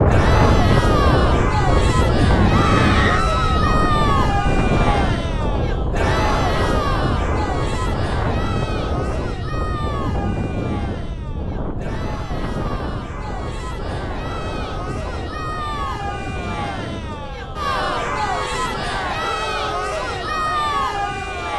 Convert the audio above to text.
(no speech)